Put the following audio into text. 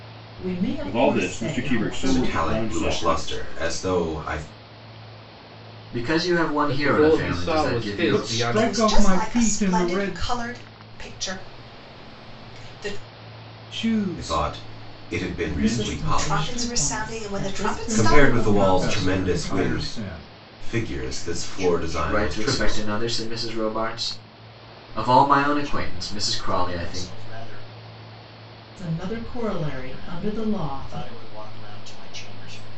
Of all this, Mr. Keeberg so metallic bluish luster, as though Because you have one hero in the family, does that give you the argument? Strike off my feet in the red colored picture. I thought it had been richly polished. Trumpets were sounding, and when the trumpets compared with the wall's tremendous wind figures, this floor design was perfect another, said Mrs. Robarts. Of all my own acquaintance, Mrs. Crawley, I think. Another corollary under the law.